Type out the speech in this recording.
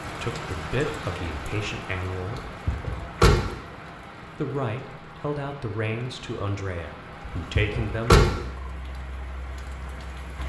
took the bit of the impatient animal. The right held out the reins to Andrea, who, taking them,